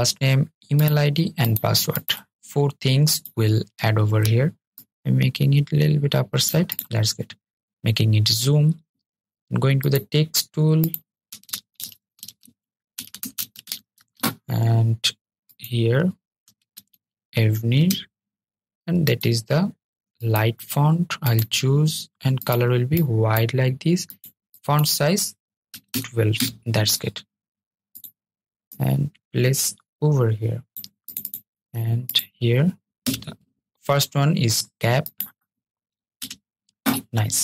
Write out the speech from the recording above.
Last name, email ID, and password. 4 things will add over here. I'm making it a little bit upper side. That's good. Making it zoom. I'm going to the text tool. And here, Avenir. And that is the light font. I'll choose, and color will be white like this. Font size 12. That's good. And place over here. And here, the first one is cap. Nice.